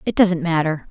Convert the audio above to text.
It doesn't matter.